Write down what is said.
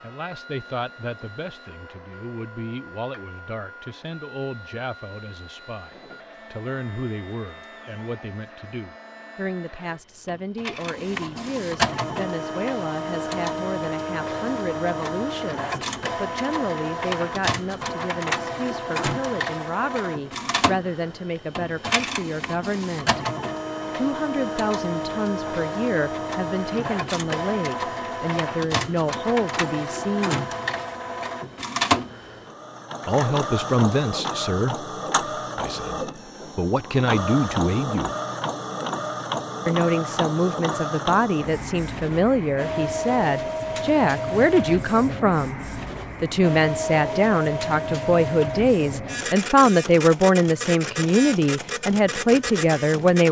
At last they thought that the best thing to do would be, while it was dark, to send old Jaff out as a spy, to learn who they were and what they meant to do. During the past 70 or 80 years, Venezuela has had more than 100 revolutions, but generally they were gotten up to give an excuse for pillage and robbery, rather than to make a better country or government. 200,000 tons per year have been taken from the lake, and yet there is no hole to be seen. All help is from thence, sir, I said. But what can I do to aid you? Noting some movements of the body that seemed familiar, he said, "Jack, where did you come from?" The two men sat down and talked of boyhood days, and found that they were born in the same community and had played together when they